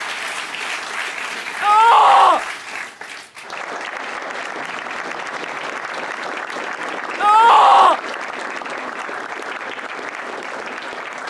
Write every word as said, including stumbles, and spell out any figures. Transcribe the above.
Oh!